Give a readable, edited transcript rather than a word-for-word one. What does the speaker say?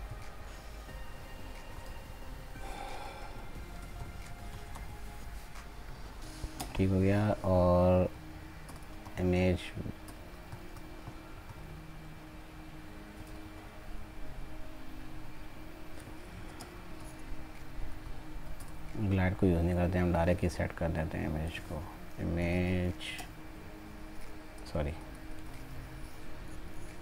ठीक हो गया। और इमेज ग्लाइड को यूज़ नहीं करते, हम डायरेक्ट ही सेट कर देते हैं इमेज को।